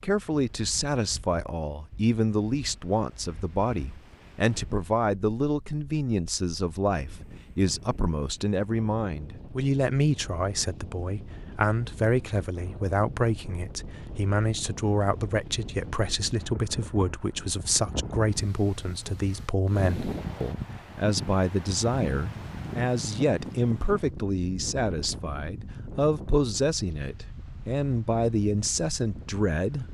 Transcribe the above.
carefully to satisfy all, even the least wants of the body, and to provide the little conveniences of life, is uppermost in every mind. "Will you let me try?" said the boy, and, very cleverly, without breaking it, he managed to draw out the wretched yet precious little bit of wood which was of such great importance to these poor men. As by the desire, as yet imperfectly satisfied, of possessing it, and by the incessant dread